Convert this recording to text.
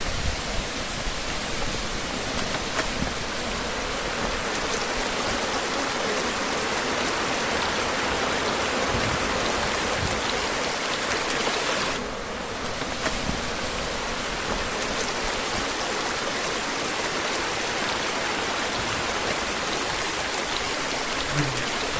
(no speech)